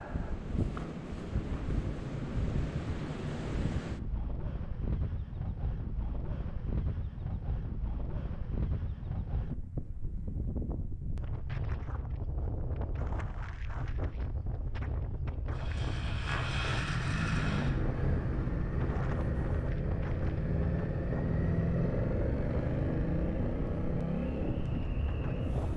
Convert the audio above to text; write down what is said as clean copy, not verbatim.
(no speech)